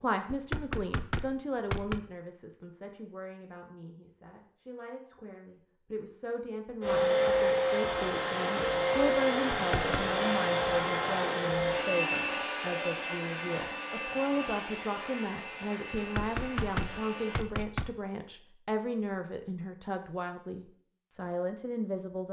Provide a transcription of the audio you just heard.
Why, Mr. McLean, don't you let a woman's nervous system set you worrying about me, he said. She lighted squarely, but it was so damp and rotten it went straight through to him. Wilbur himself was no mindful of his well-being in his favor, as was to be revealed. A squirrel above had dropped a nut, and as it came rattling down, bouncing from branch to branch, every nerve in her tugged wildly. Silent and invisible